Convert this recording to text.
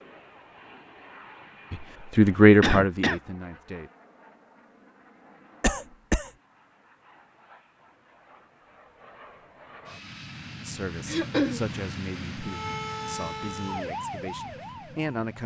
through the greater part of the 8th and 9th days. Service, such as Maiden P, saw busy in the excavation, and on account